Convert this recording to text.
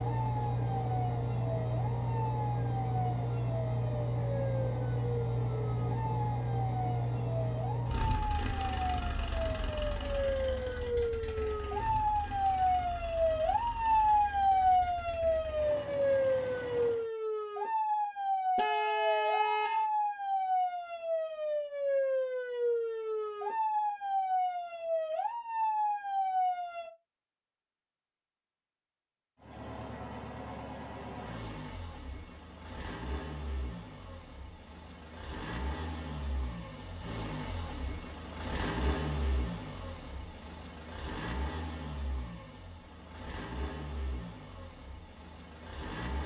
(no speech)